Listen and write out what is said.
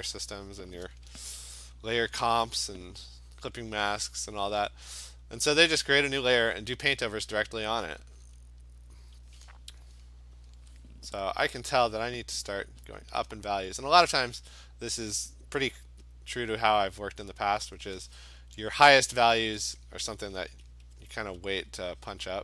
systems and your layer comps and clipping masks and all that. And so they just create a new layer and do paint overs directly on it. So I can tell that I need to start going up in values. And a lot of times this is pretty true to how I've worked in the past, which is your highest values are something that you kind of wait to punch up.